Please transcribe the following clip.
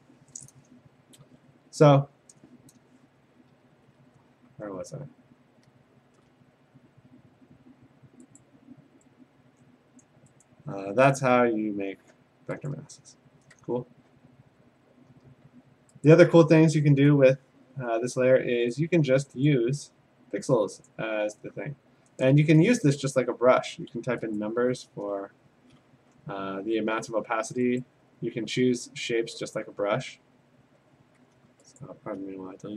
So, where was I? That's how you make vector masks. Cool. The other cool things you can do with this layer is you can just use pixels as the thing. And you can use this just like a brush. You can type in numbers for the amounts of opacity. You can choose shapes just like a brush. So, pardon me while I tell you.